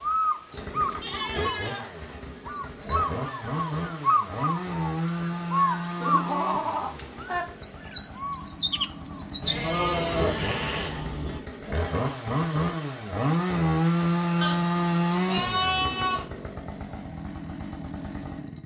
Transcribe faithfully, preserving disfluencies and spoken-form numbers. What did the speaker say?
(no speech)